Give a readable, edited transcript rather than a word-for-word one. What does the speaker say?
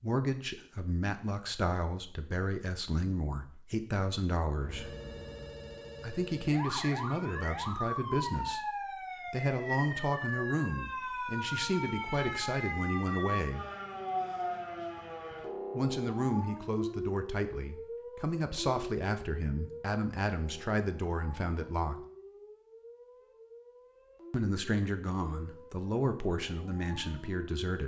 Mortgage of Matlock Styles to Barry S. Langmore, $8,000. I think he came to see his mother about some private business. They had a long talk in her room, and she seemed to be quite excited when he went away. Once in the room, he closed the door tightly. Coming up softly after him, Adam Adams tried the door and found it locked. When the stranger gone, the lower portion of the mansion appeared deserted.